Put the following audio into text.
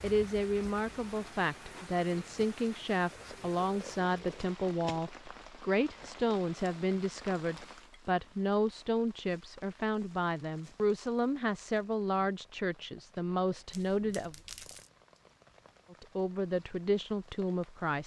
It is a remarkable fact that in sinking shafts alongside the temple wall, great stones have been discovered, but no stone chips are found by them. Jerusalem has several large churches, the most noted of over the traditional tomb of Christ.